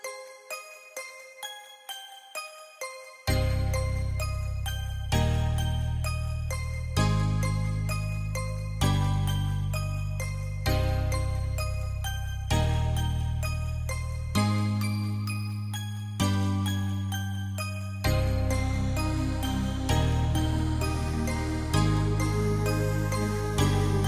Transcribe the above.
(no speech)